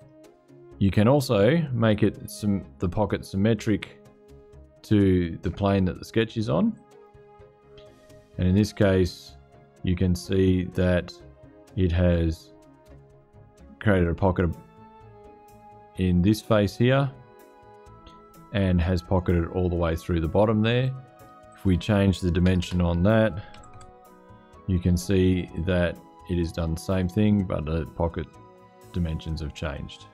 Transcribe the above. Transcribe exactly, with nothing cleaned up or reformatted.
You can also make it some the pocket symmetric to the plane that the sketch is on. And in this case, you can see that it has created a pocket in this face here and has pocketed all the way through the bottom there. If we change the dimension on that, you can see that it has done the same thing, but the pocket dimensions have changed.